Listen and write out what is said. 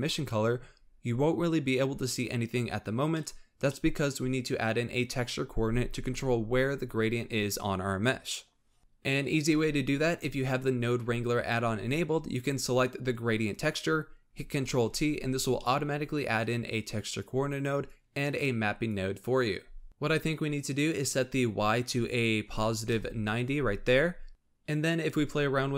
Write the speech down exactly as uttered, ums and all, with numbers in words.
emission color, you won't really be able to see anything at the moment. That's because we need to add in a texture coordinate to control where the gradient is on our mesh. An easy way to do that, if you have the Node Wrangler add-on enabled, you can select the gradient texture, hit control T, and this will automatically add in a texture coordinate node and a mapping node for you. What I think we need to do is set the Y to a positive ninety right there. And then if we play around with